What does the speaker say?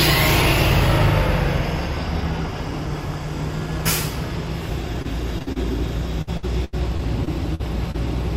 (no speech)